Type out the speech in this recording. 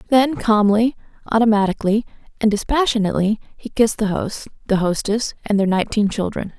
Then calmly, automatically, and dispassionately, he kissed the host, the hostess, and their 19 children.